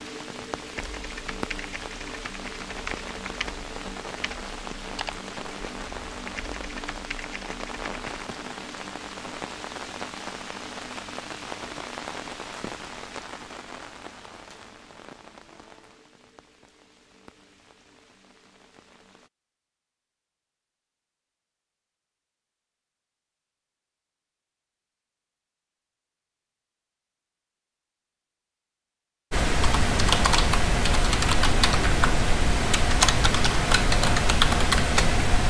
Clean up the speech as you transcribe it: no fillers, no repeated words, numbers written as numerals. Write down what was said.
(no speech)